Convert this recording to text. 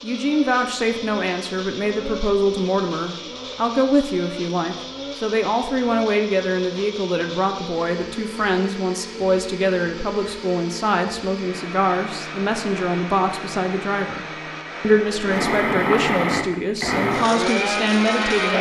Eugene vouchsafed no answer, but made the proposal to Mortimer. "I'll go with you if you like." So they all three went away together in the vehicle that had brought the boy, the two friends, once boys together at public school inside, smoking cigars, the messenger on the box beside the driver. Rendered Mr. Inspector additionally studious, and caused him to stand meditating